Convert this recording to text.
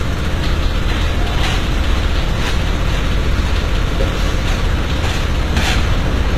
(no speech)